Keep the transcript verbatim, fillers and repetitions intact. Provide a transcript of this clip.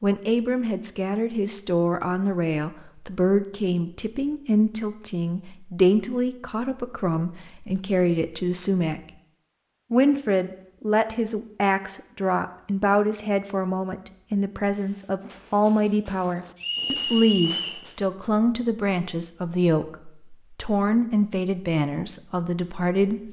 When Abram had scattered his store on the rail, the bird came tipping and tilting, daintily caught up a crumb, and carried it to the sumac. Winfried let his axe drop and bowed his head for a moment in the presence of almighty power. Leaves still clung to the branches of the oak, torn and faded banners of the departed